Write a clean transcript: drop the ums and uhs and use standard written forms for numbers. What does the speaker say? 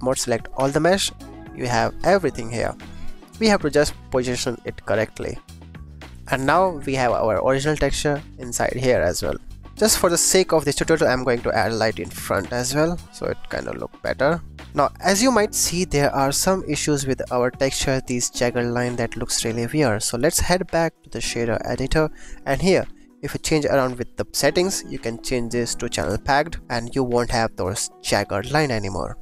mode, select all the mesh. You have everything here. We have to just position it correctly. And now we have our original texture inside here as well. Just for the sake of this tutorial, I'm going to add light in front as well, so it kind of look better. Now, as you might see, there are some issues with our texture, these jagged line that looks really weird. So let's head back to the shader editor, and here, if you change around with the settings, you can change this to channel packed and you won't have those jagged line anymore.